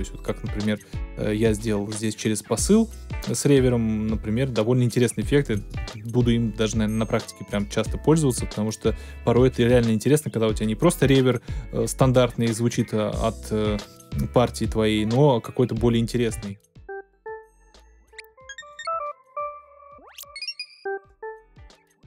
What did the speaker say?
есть вот как, например, я сделал здесь через посыл с ревером, например, довольно интересные эффекты. Буду им даже, наверное, на практике прям часто пользоваться, потому что порой это реально интересно, когда у тебя не просто ревер стандартный звучит от партии твоей, но какой-то более интересный.